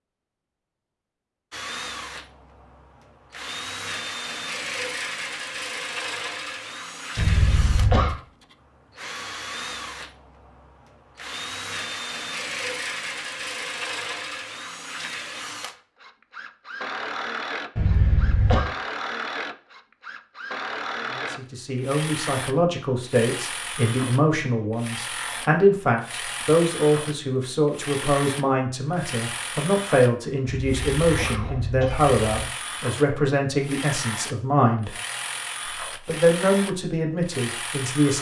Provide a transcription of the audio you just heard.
To see only psychological states in the emotional ones, and in fact, those authors who have sought to oppose mind to matter have not failed to introduce emotion into their parallel as representing the essence of mind. But then none were to be admitted into the